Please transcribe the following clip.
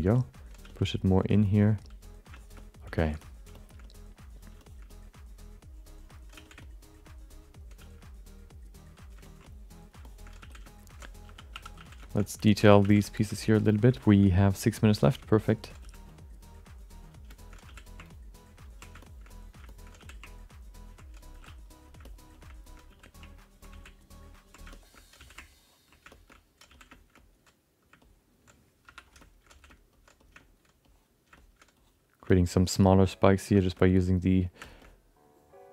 Go. Push it more in here. Okay. Let's detail these pieces here a little bit. We have 6 minutes left. Perfect. Creating some smaller spikes here just by using the